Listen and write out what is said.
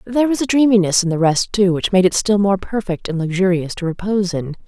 There was a dreaminess in the rest, too, which made it still more perfect and luxurious to repose in.